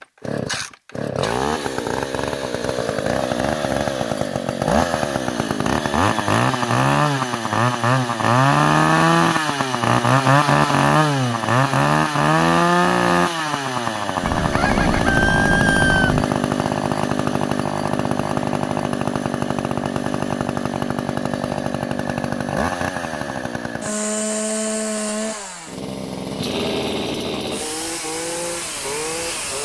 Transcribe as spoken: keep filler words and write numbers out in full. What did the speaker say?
(no speech)